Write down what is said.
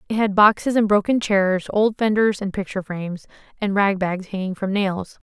It had boxes and broken chairs, old fenders and picture frames, and rag bags hanging from nails.